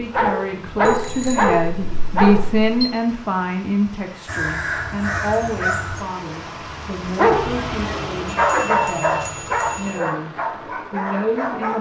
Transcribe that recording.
Be carried close to the head, be thin and fine in texture, and always follow the more profusely the head, nose. The nose in the